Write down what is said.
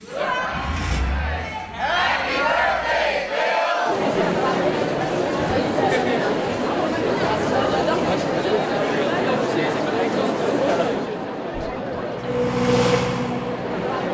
(no speech)